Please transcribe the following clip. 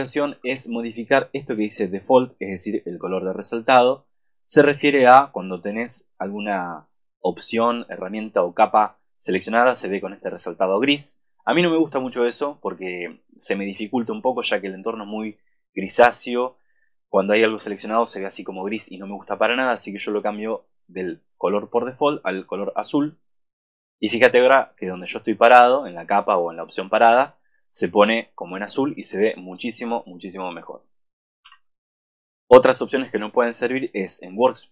es modificar esto que dice default, es decir, el color de resaltado. Se refiere a cuando tenés alguna opción, herramienta o capa seleccionada, se ve con este resaltado gris. A mí no me gusta mucho eso porque se me dificulta un poco, ya que el entorno es muy grisáceo. Cuando hay algo seleccionado se ve así como gris y no me gusta para nada, así que yo lo cambio del color por default al color azul. Y fíjate ahora que donde yo estoy parado, en la capa o en la opción parada, se pone como en azul y se ve muchísimo mejor. Otras opciones que nos pueden servir es en Workspace